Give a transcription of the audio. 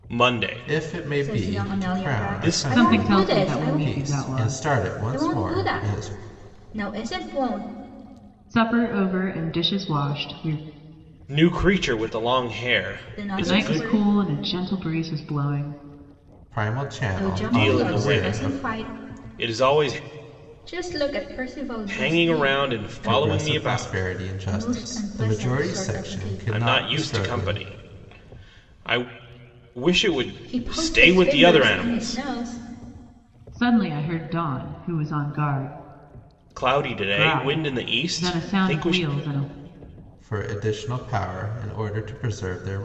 Monday. If it may be, crown something tells me that won't be that long. And start it once more. No, it won't. Supper over and dishes washed. New creature with the long hair. The night was cool and a gentle breeze was blowing. Primal channel. Deal in the wind. It is always just look at Percival hanging around and following me about. Prosperity and justice. The majority section I'm not used to company. I wish it would stay with the other animals. Suddenly I heard Dawn, who was on guard. Cloudy today, wind in the east. Then a sound of wheels and for additional power in order to preserve their